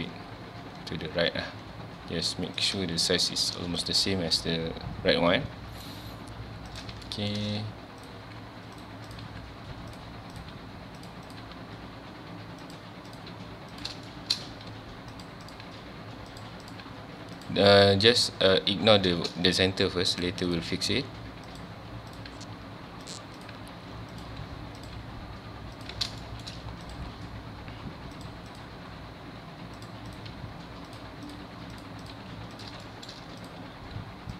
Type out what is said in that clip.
to the right. Just make sure the size is almost the same as the right one. Okay. Just ignore the center first, later we'll fix it.